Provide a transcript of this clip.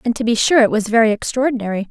and to be sure it was very extraordinary.